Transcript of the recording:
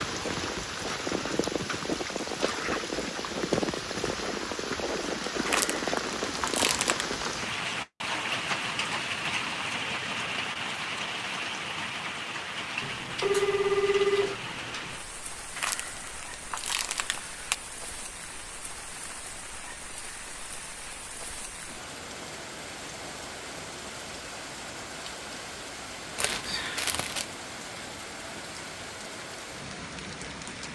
(no speech)